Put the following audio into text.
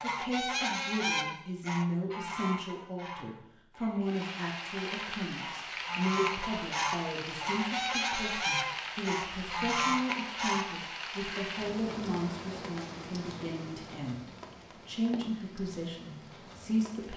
The case of Gideon is in no essential altered from one of actual occurrence, made public by a disinterested person who was professionally acquainted with the whole of the monstrous man from beginning to end. Change in her position, seized the